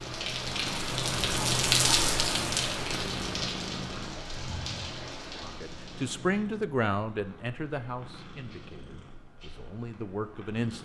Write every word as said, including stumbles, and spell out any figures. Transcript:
To spring to the ground and enter the house indicated was only the work of an instant.